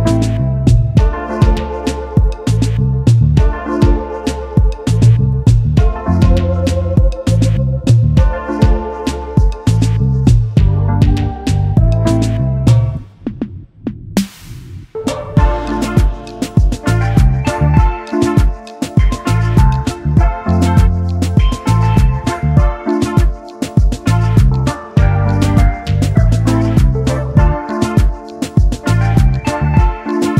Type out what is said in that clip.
(no speech)